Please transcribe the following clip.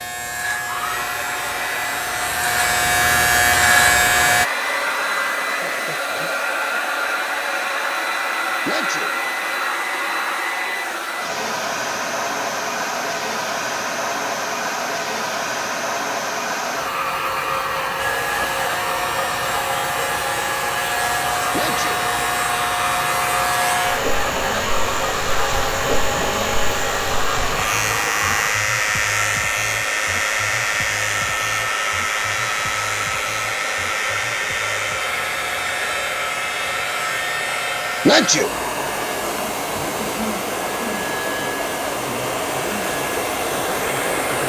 Not you.